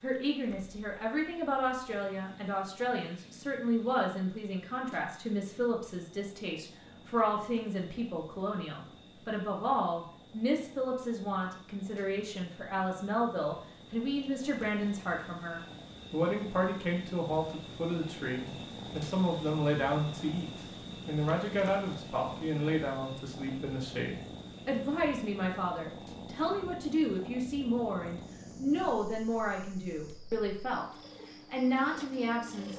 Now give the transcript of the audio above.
Her eagerness to hear everything about Australia and Australians certainly was in pleasing contrast to Miss Phillips's distaste for all things and people colonial. But above all, Miss Phillips's want of consideration for Alice Melville had weaned Mr. Brandon's heart from her. The wedding party came to a halt at the foot of the tree, and some of them lay down to eat, and the Raja got out of his palki and lay down to sleep in the shade. Advise me, my father. Tell me what to do if you see more, and know then more I can do. Really felt, and not in the absence